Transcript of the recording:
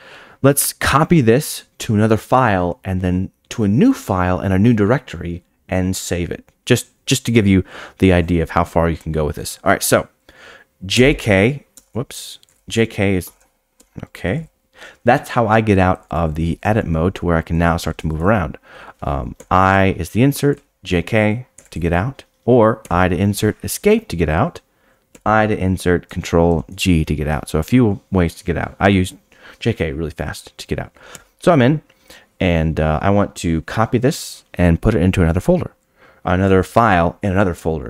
Let's copy this to another file and then to a new file and a new directory and save it. Just to give you the idea of how far you can go with this. All right, so JK is okay. That's how I get out of the edit mode to where I can now start to move around. I is the insert, JK to get out, or I to insert, escape to get out, I to insert, Control G to get out. So a few ways to get out. I use JK really fast to get out. So I'm in, and I want to copy this and put it into another folder, another file in another folder.